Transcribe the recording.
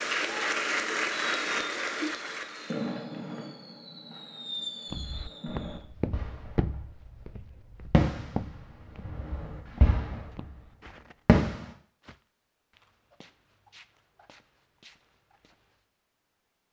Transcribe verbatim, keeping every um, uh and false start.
(no speech)